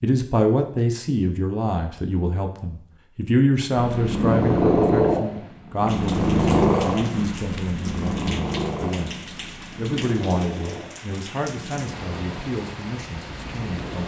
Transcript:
It is by what they see of your lives that you will help them. If you yourselves are striving for perfection, God will give you someone to lead these gentlemen to the lens. Everybody wanted it, and it was hard to satisfy the appeals for missions which came from